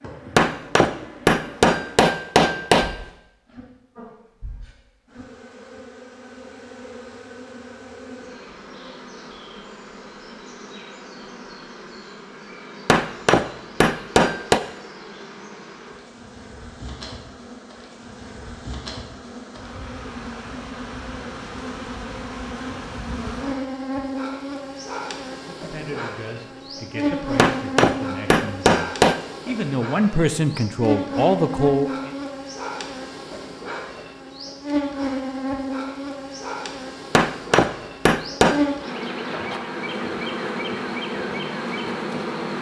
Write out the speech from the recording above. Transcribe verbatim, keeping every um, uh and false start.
To get the price to get the next one. Even though one person controlled all the coal.